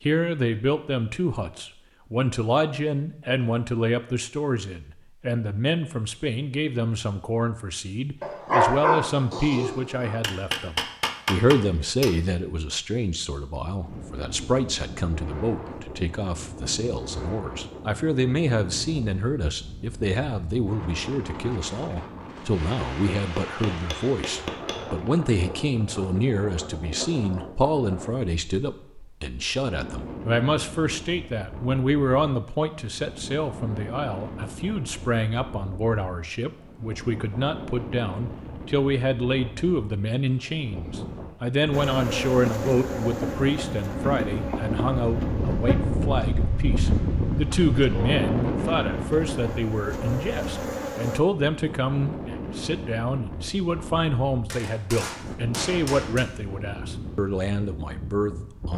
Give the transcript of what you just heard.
Here they built them 2 huts, one to lodge in and one to lay up their stores in, and the men from Spain gave them some corn for seed, as well as some peas which I had left them. We heard them say that it was a strange sort of isle, for that sprites had come to the boat to take off the sails and oars. I fear they may have seen and heard us. If they have, they will be sure to kill us all. Till now we had but heard their voice. But when they came so near as to be seen, Paul and Friday stood up and shot at them. But I must first state that, when we were on the point to set sail from the isle, a feud sprang up on board our ship, which we could not put down, till we had laid 2 of the men in chains. I then went on shore in a boat with the priest and Friday, and hung out a white flag of peace. The 2 good men thought at first that they were in jest, and told them to come and sit down and see what fine homes they had built, and say what rent they would ask. For land of my birth,